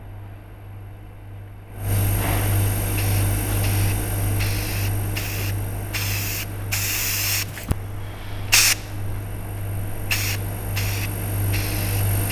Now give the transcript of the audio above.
(no speech)